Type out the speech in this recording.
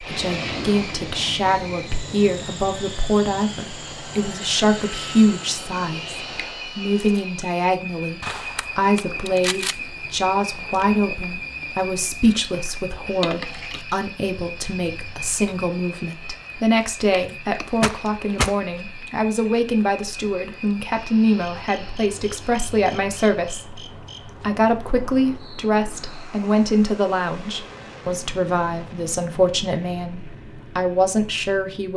A gigantic shadow appeared above the poor diver. It was a shark of huge size, moving in diagonally, eyes ablaze, jaws wide open. I was speechless with horror, unable to make a single movement. The next day, at 4 o'clock in the morning, I was awakened by the steward whom Captain Nemo had placed expressly at my service. I got up quickly, dressed, and went into the lounge. It was to revive this unfortunate man. I wasn't sure he would